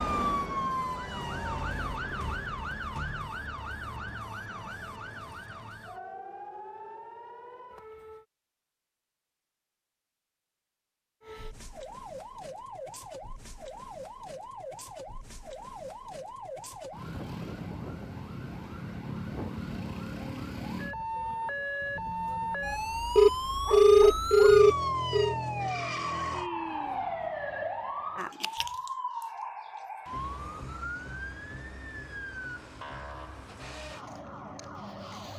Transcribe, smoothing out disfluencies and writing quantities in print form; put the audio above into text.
(no speech)